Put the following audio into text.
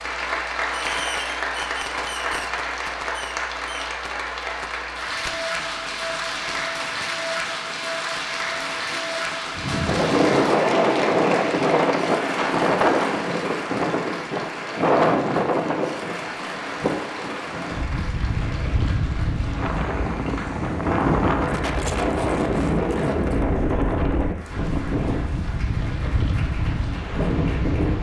(no speech)